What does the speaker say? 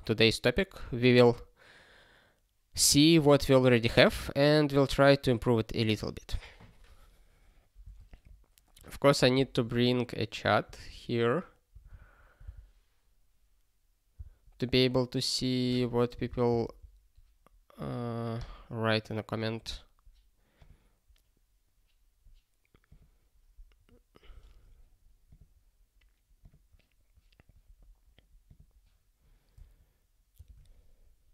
today's topic. We will see what we already have and we'll try to improve it a little bit. Of course, I need to bring a chat here to be able to see what people write in a comment.